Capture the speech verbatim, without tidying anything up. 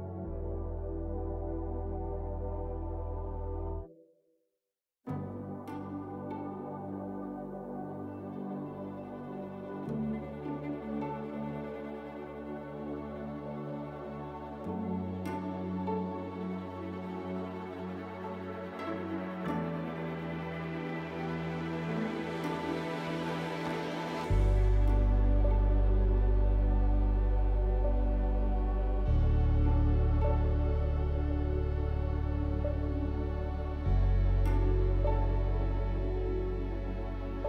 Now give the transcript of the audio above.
(no speech)